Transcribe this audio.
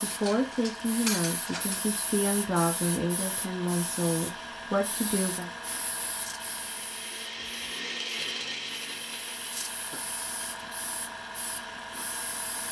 Before taking him out, you can teach the young dog when 8 or 10 months old what to do about it.